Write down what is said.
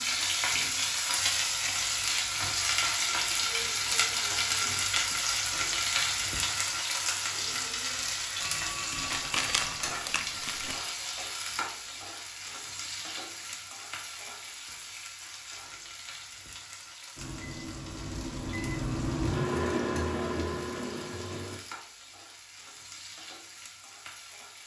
(no speech)